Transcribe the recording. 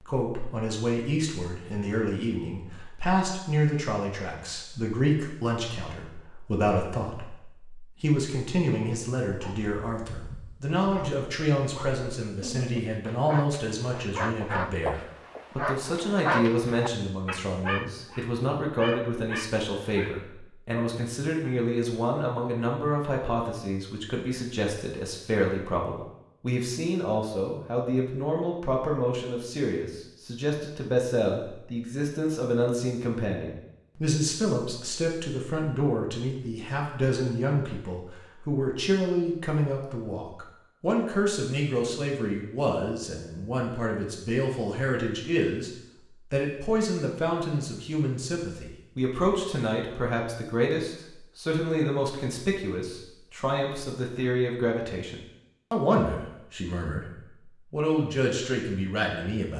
Cope, on his way eastward in the early evening, passed near the trolley tracks, the Greek lunch counter, without a thought. He was continuing his letter to dear Arthur. The knowledge of Treon's presence in the vicinity had been almost as much as Rena could bear. But though such an idea was mentioned among astronomers, it was not regarded with any special favor, and was considered merely as one among a number of hypotheses which could be suggested as fairly probable. We have seen also how the abnormal proper motion of Sirius suggested to Bessel the existence of an unseen companion. Mrs. Phillips stepped to the front door to meet the half-dozen young people who were cheerily coming up the walk. One curse of Negro slavery was, and one part of its baleful heritage is, that it poisoned the fountains of human sympathy. We approach tonight perhaps the greatest, certainly the most conspicuous, triumphs of the theory of gravitation. I wonder, she murmured, what old Judge Strait can be writing to me about.